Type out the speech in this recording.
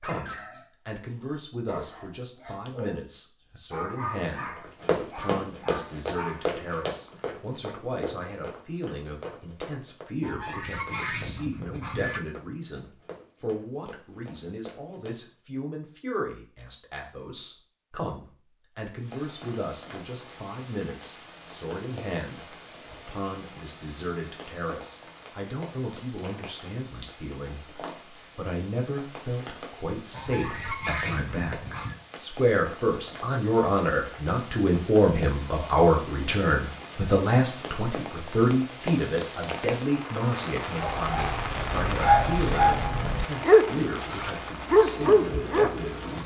Come and converse with us for just 5 minutes, sword in hand, upon this deserted terrace. Once or twice I had a feeling of intense fear for which I could perceive no definite reason. For what reason is all this fume and fury? Asked Athos. Come and converse with us for just 5 minutes, sword in hand, upon this deserted terrace. I don't know if you will understand my feeling, but I never felt quite safe at my back. Swear first, on your honor, not to inform him of our return. With the last 20 or 30 feet of it, a deadly nausea came upon me. I had a feeling of intense fear which I could perceive.